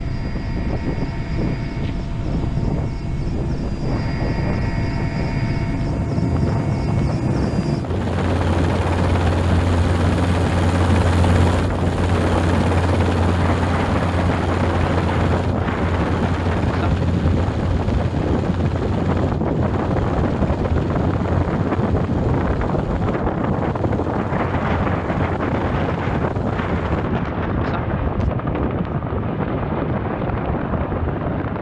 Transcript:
(no speech)